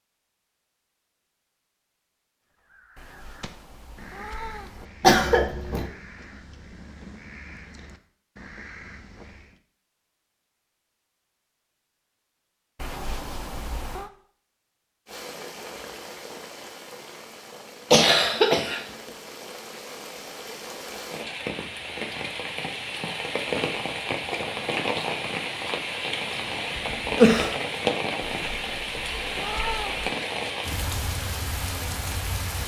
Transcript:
(no speech)